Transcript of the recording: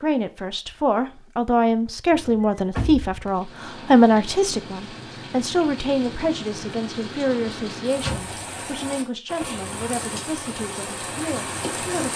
brain at first, for, although I am scarcely more than a thief after all, I am an artistic one, and still retain the prejudice against inferior associations, which an English gentleman, whatever the vicissitudes of his career, never